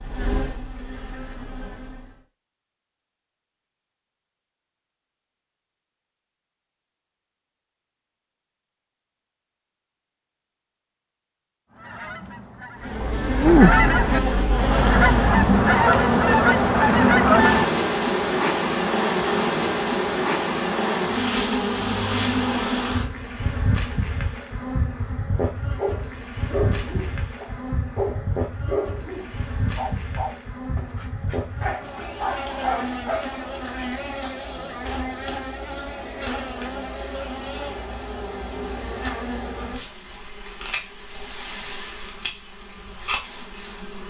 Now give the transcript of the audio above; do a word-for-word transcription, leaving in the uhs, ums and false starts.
(no speech)